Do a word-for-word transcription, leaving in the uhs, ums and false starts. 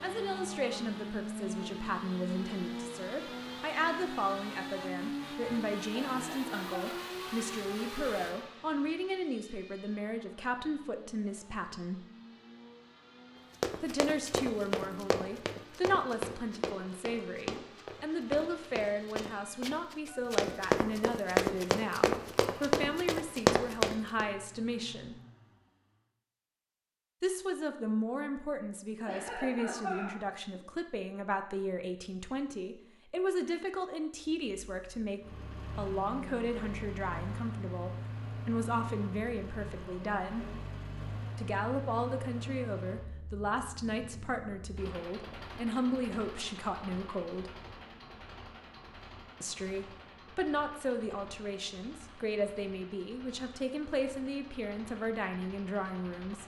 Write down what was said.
As an illustration of the purposes which a patent was intended to serve, I add the following epigram, written by Jane Austen's uncle, Mister Lee Perot, on reading in a newspaper the marriage of Captain Foote to Miss Patten. The dinners too were more homely, though not less plentiful and savory, and the bill of fare in one house would not be so like that in another as it is now, for family receipts were held in high estimation. This was of the more importance because, previous to the introduction of clipping about the year eighteen twenty, it was a difficult and tedious work to make a long-coated hunter dry and comfortable, and was often very imperfectly done. To gallop all the country over, the last night's partner to behold, and humbly hope she caught no cold. History, but not so the alterations, great as they may be, which have taken place in the appearance of our dining and drawing rooms.